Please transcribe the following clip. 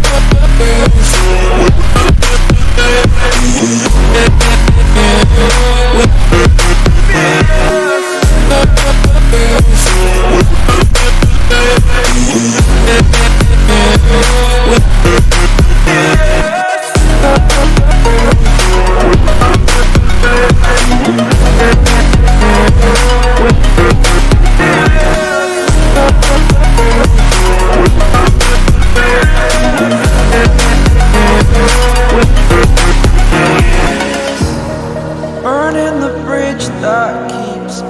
Burning the bridge that keeps